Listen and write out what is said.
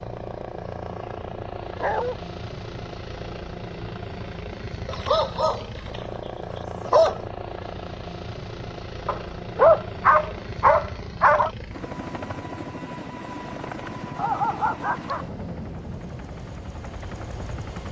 (no speech)